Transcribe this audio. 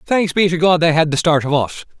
Thanks be to God they had the start of us.